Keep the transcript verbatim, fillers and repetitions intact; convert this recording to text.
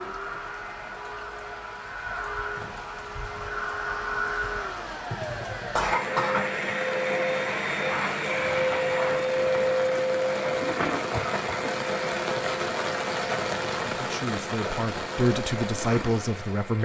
Choose their part. Word to the disciples of the Reformation.